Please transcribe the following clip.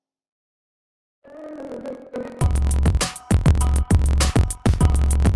(no speech)